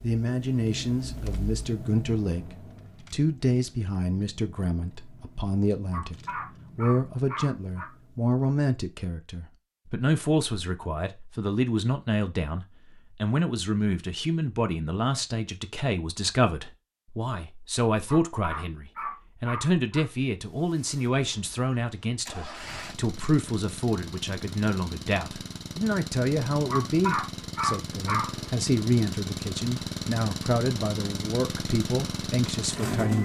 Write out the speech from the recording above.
The Imaginations of Mr. Gunter Lake, 2 days behind Mr. Grammont upon the Atlantic, were of a gentler, more romantic character. But no force was required, for the lid was not nailed down, and when it was removed a human body in the last stage of decay was discovered. "Why, so I thought," cried Henry, and I turned a deaf ear to all insinuations thrown out against her, till proof was afforded which I could no longer doubt. "Didn't I tell you how it would be?" said Billy, as he re-entered the kitchen, now crowded by the work people, anxious for tidings